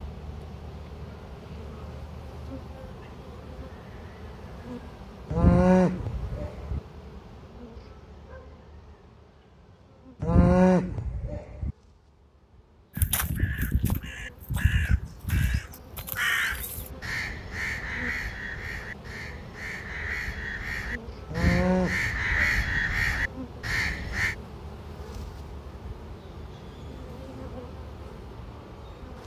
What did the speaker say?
(no speech)